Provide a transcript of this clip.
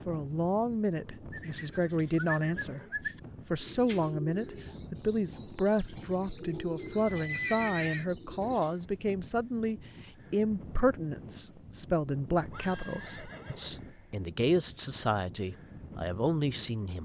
For a long minute, Mrs. Gregory did not answer. For so long a minute that Billy's breath dropped into a fluttering sigh, and her cause became suddenly impertinence, spelled in black capitals. In the gayest society, I have only seen him